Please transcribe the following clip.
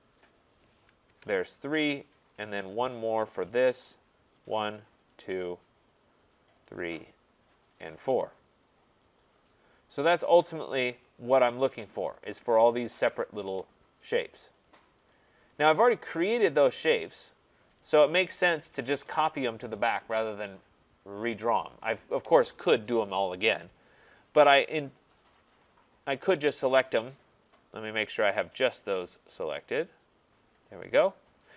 There's 3, and then 1 more for this. 1, 2, 3, and 4. So that's ultimately what I'm looking for, is for all these separate little shapes. Now I've already created those shapes, so it makes sense to just copy them to the back rather than redraw them. I, of course, could do them all again, but I could just select them. Let me make sure I have just those selected. There we go.